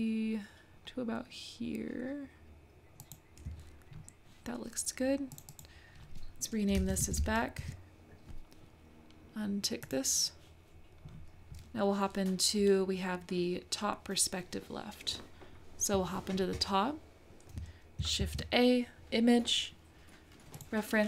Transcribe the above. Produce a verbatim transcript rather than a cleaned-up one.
to about here. That looks good. Let's rename this as back. Untick this. Now we'll hop into, we have the top perspective left. So we'll hop into the top, Shift A, image, reference.